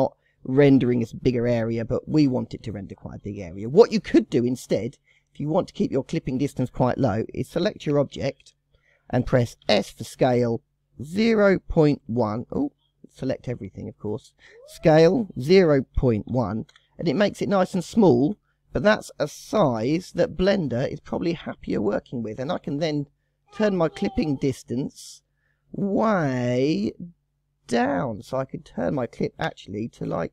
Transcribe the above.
rendering this bigger area, but we want it to render quite a big area. What you could do instead, if you want to keep your clipping distance quite low, is select your object and press S for scale 0.1. Oh, select everything, of course. Scale 0.1, and it makes it nice and small, but that's a size that Blender is probably happier working with. And I can then turn my clipping distance way down, so I could turn my clip actually to like